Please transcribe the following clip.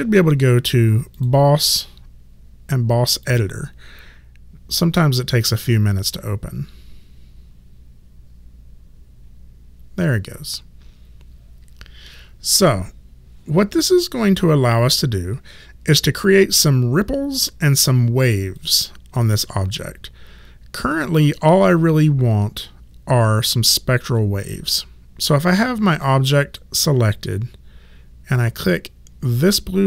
Should be able to go to Boss and Boss Editor. Sometimes it takes a few minutes to open. There it goes. So what this is going to allow us to do is to create some ripples and some waves on this object. Currently, all I really want are some spectral waves. So if I have my object selected and I click this blue